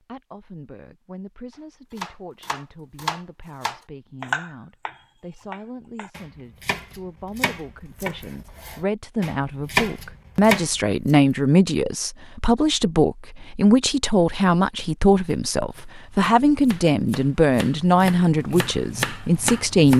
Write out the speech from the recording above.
At Offenburg, when the prisoners had been tortured until beyond the power of speaking aloud, they silently assented to abominable confessions read to them out of a book. A magistrate named Remigius published a book in which he told how much he thought of himself for having condemned and burned 900 witches in 16